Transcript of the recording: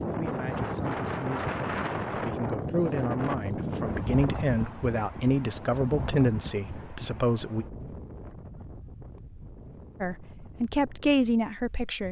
If we imagine some piece of music, we can go through it in our mind from beginning to end without any discoverable tendency to suppose that we and kept gazing at her picture.